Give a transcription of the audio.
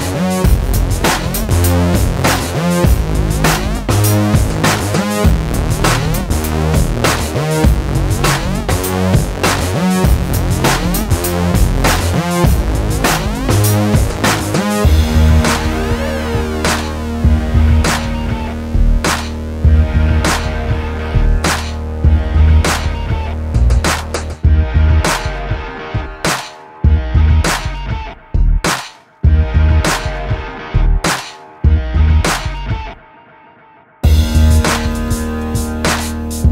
(no speech)